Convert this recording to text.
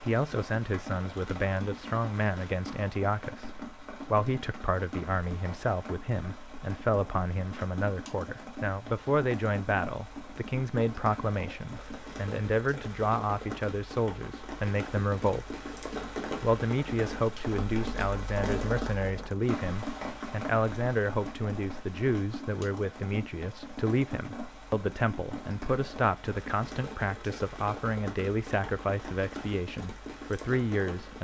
He also sent his sons with a band of strong men against Antiochus, while he took part of the army himself with him, and fell upon him from another quarter. Now before they joined battle, the kings made proclamations, and endeavored to draw off each other's soldiers, and make them revolt; while Demetrius hoped to induce Alexander's mercenaries to leave him, and Alexander hoped to induce the Jews that were with Demetrius to leave him, build the temple, and put a stop to the constant practice of offering a daily sacrifice of expiation for 3 years.